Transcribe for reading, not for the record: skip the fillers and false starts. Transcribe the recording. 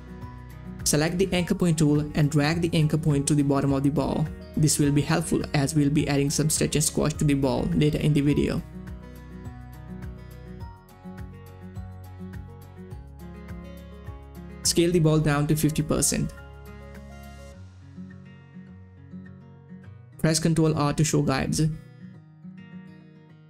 Select the anchor point tool and drag the anchor point to the bottom of the ball. This will be helpful as we'll be adding some stretch and squash to the ball later in the video. Scale the ball down to 50%. Press Ctrl R to show guides.